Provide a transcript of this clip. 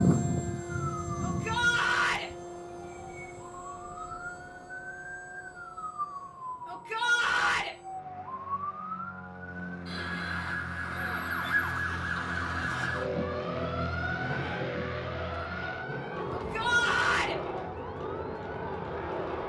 Oh, God! Oh, God!